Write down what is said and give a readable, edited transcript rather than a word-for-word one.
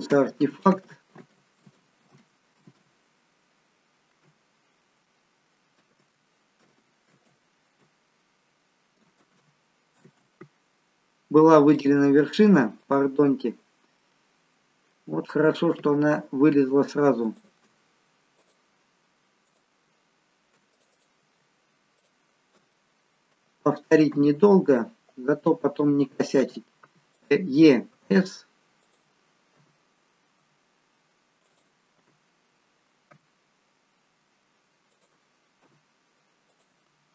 Это артефакт. Была выделена вершина, пардоньте. Вот хорошо, что она вылезла сразу. Повторить недолго, зато потом не косячить. ЕС.